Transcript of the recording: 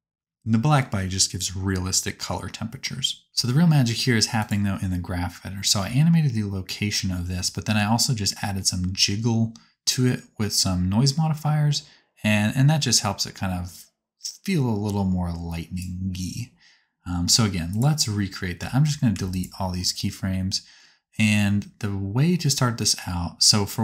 The black body just gives realistic color temperatures. So the real magic here is happening though in the graph editor. So I animated the location of this, but then I also just added some jiggle to it with some noise modifiers, and that just helps it kind of feel a little more lightning-y. So again, let's recreate that. I'm just going to delete all these keyframes. And the way to start this out, so for